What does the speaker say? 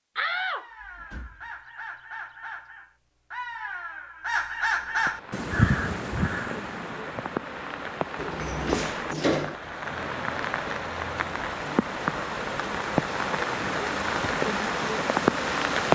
(no speech)